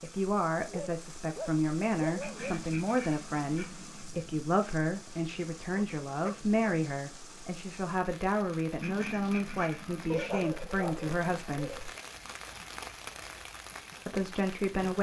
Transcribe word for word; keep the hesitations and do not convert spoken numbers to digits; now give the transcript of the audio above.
If you are, as I suspect from your manner, something more than a friend, if you love her, and she returns your love, marry her, and she shall have a dowry that no gentleman's wife need be ashamed to bring to her husband. But those gentry been away